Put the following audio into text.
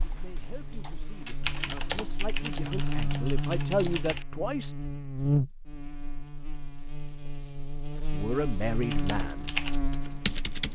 It may help you to see this from a slightly different angle if I tell you that twice were a married man.